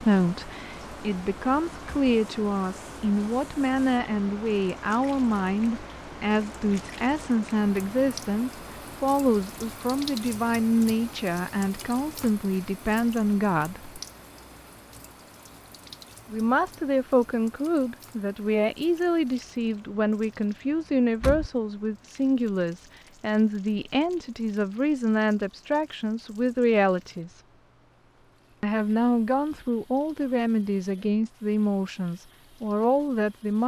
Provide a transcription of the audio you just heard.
And it becomes clear to us in what manner and way our mind, as to its essence and existence, follows from the divine nature and constantly depends on God. We must therefore conclude that we are easily deceived when we confuse universals with singulars, and the entities of reason and abstractions with realities. I have now gone through all the remedies against the emotions, or all that the